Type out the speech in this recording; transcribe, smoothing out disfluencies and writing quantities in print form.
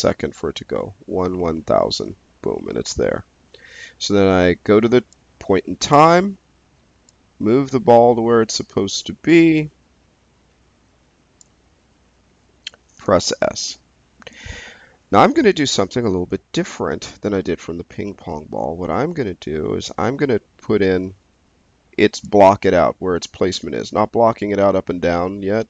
second for it to go. 1/1000. Boom, and it's there. So then I go to the point in time, move the ball to where it's supposed to be, press S. Now I'm going to do something a little bit different than I did from the ping pong ball. What I'm going to do is I'm going to put in block it out where its placement is. Not blocking it out up and down yet,